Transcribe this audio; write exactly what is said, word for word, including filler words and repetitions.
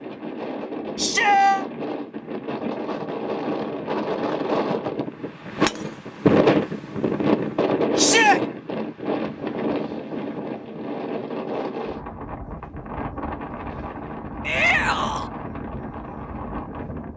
Shit! Shit!